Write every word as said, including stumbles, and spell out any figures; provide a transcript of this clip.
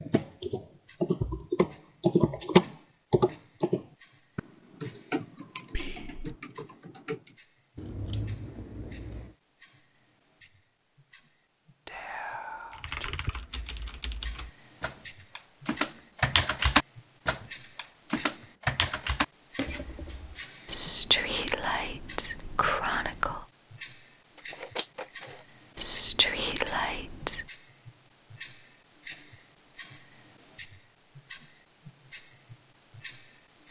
Streetlights Chronicle. Streetlights.